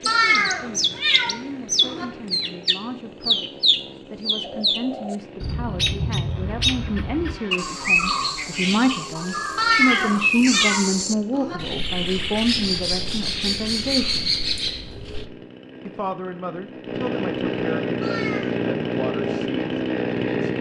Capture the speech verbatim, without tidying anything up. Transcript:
larger project, that he was content to use the powers he had without making any serious attempt, as he might have done, to make the machine of government more workable by reforms in the direction of centralization. Your father and mother, tell them I took care of you. Water, seeds,